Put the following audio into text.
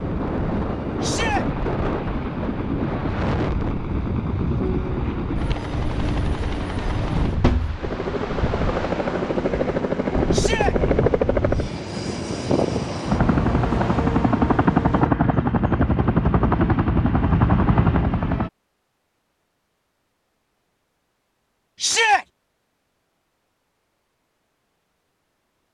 Shit! Shit! Shit!